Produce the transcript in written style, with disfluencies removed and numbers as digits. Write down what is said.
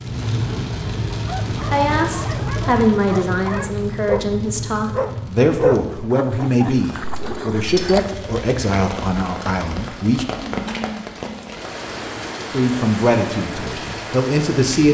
I asked, having my designs and encouraging his talk. Therefore, whoever he may be, whether shipwrecked or exiled on our island, reached free from gratitude towards me. He'll enter the sea